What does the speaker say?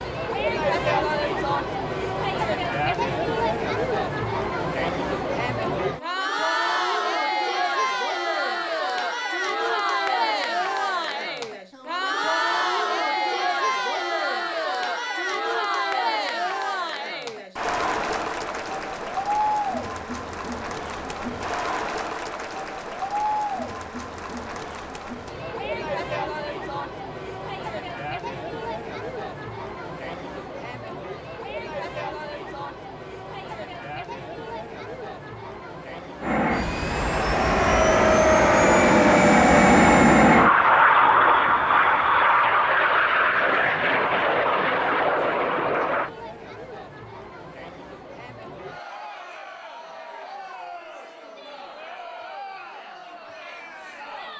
(no speech)